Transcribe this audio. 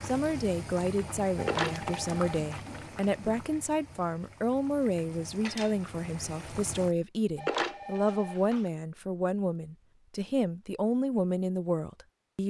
Summer day glided silently after summer day, and at Brackenside Farm, Earl Moray was retelling for himself the story of Eden, the love of one man for one woman, to him the only woman in the world.